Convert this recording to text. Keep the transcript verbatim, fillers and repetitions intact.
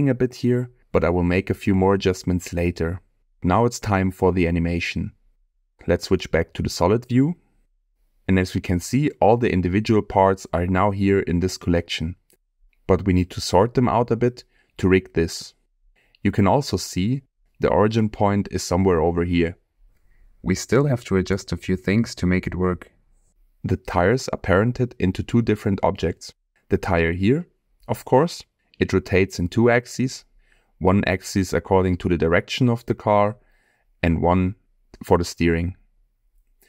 a bit here, but I will make a few more adjustments later. Now it's time for the animation. Let's switch back to the solid view. And as we can see, all the individual parts are now here in this collection. But we need to sort them out a bit to rig this. You can also see the origin point is somewhere over here. We still have to adjust a few things to make it work. The tires are parented into two different objects. The tire here, of course, it rotates in two axes. One axis according to the direction of the car and one for the steering.